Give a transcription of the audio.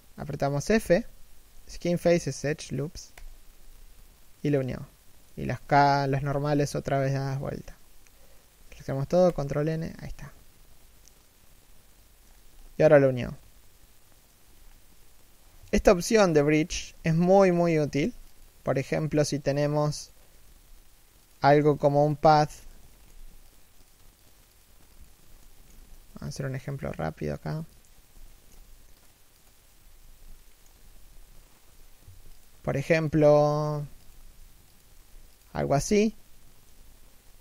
Apretamos F, Skin Faces Edge Loops y lo unimos. Y las normales otra vez dadas vuelta. Seleccionamos todo, control N, ahí está. Y ahora lo unimos. Esta opción de Bridge es muy útil. Por ejemplo, si tenemos algo como un path. Vamos a hacer un ejemplo rápido acá. Por ejemplo, algo así.